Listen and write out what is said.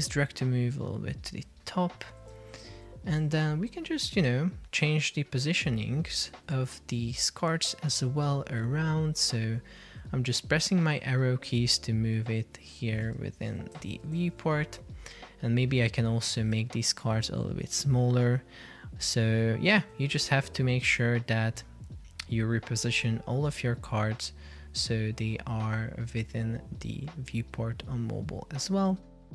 Just drag to move a little bit to the top. And then we can just, you know, change the positionings of these cards as well around. So I'm just pressing my arrow keys to move it here within the viewport. And maybe I can also make these cards a little bit smaller. So yeah, you just have to make sure that you reposition all of your cards so they are within the viewport on mobile as well.